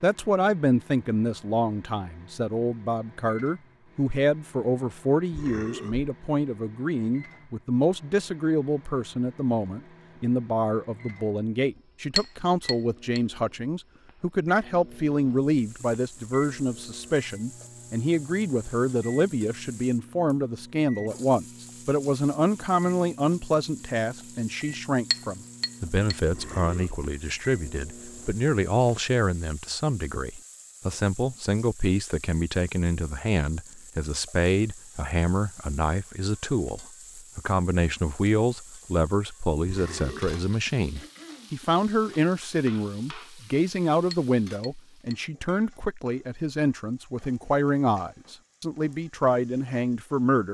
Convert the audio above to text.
"That's what I've been thinking this long time," said old Bob Carter, who had for over 40 years made a point of agreeing with the most disagreeable person at the moment in the bar of the Bull and Gate. She took counsel with James Hutchings, who could not help feeling relieved by this diversion of suspicion, and he agreed with her that Olivia should be informed of the scandal at once. But it was an uncommonly unpleasant task, and she shrank from it. The benefits are unequally distributed, but nearly all share in them to some degree. A simple, single piece that can be taken into the hand, as a spade, a hammer, a knife, is a tool. A combination of wheels, levers, pulleys, etc. is a machine. He found her in her sitting room, gazing out of the window, and she turned quickly at his entrance with inquiring eyes. "Presently be tried and hanged for murder,"